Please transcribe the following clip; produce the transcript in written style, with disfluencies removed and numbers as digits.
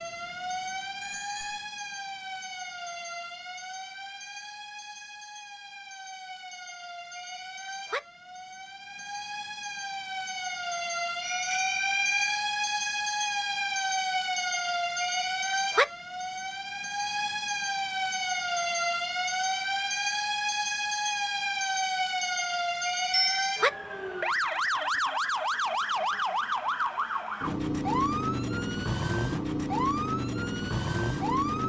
(no speech)